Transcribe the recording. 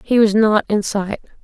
He was not in sight.